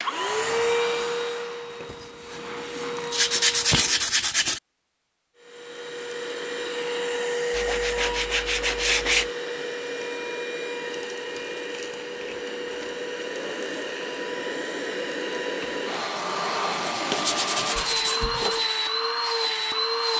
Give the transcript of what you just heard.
(no speech)